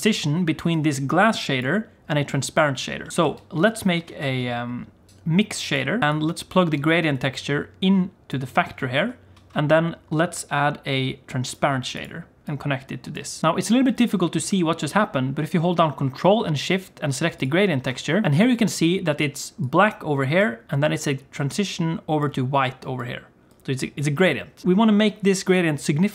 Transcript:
transition between this glass shader and a transparent shader. So let's make a mix shader and let's plug the gradient texture into the factor here. And then let's add a transparent shader and connect it to this. Now it's a little bit difficult to see what just happened, but if you hold down Control and Shift and select the gradient texture, and here you can see that it's black over here and then it's a transition over to white over here. So it's a gradient. We want to make this gradient significant